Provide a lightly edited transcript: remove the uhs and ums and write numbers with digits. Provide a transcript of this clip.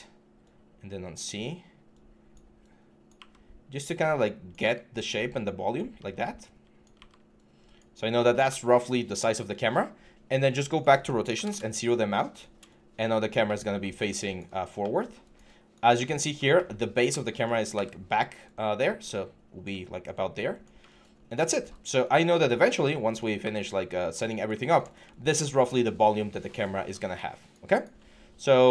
and then on C, just to kind of like get the shape and the volume like that. So I know that that's roughly the size of the camera, and then just go back to rotations and zero them out. And now the camera is going to be facing forward. As you can see here, the base of the camera is like back there, so will be like about there. And that's it. So I know that eventually, once we finish like setting everything up, this is roughly the volume that the camera is going to have. Okay, so